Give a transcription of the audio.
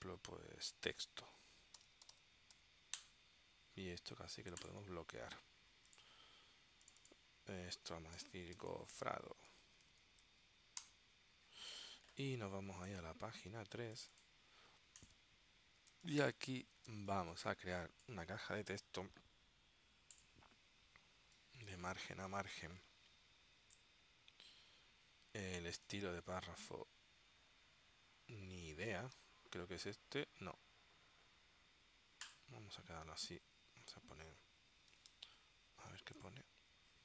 ejemplo, pues texto. Y esto casi que lo podemos bloquear. Esto vamos a decir gofrado. Y nos vamos ahí a la página 3. Y aquí vamos a crear una caja de texto de margen a margen. El estilo de párrafo, ni idea. Creo que es este. No. Vamos a quedarlo así. Vamos a poner. A ver qué pone.